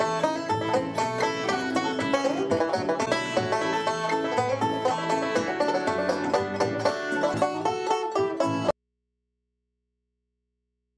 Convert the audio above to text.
(no speech)